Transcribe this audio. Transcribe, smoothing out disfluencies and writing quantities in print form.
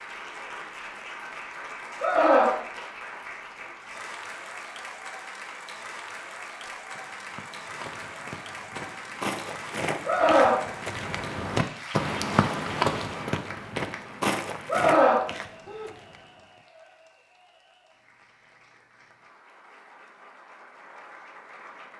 (no speech)